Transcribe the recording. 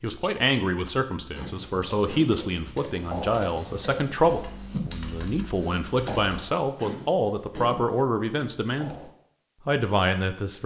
He was quite angry with circumstances for so heedlessly inflicting on Giles a second trouble, when the needful one inflicted by himself was all that the proper order of events demanded. I divine that this